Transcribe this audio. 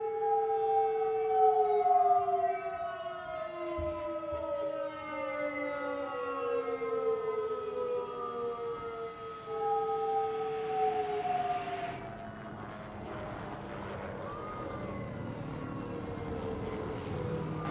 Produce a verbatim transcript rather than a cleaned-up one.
(no speech)